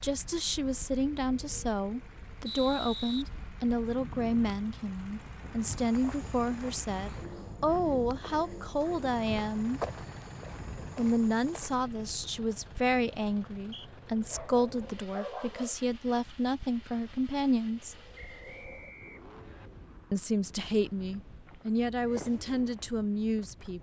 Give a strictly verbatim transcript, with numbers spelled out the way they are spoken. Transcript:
Just as she was sitting down to sew, the door opened and a little gray man came in, and standing before her said, "Oh, how cold I am!" When the nun saw this she was very angry, and scolded the dwarf because he had left nothing for her companions. "This man seems to hate me, and yet I was intended to amuse people.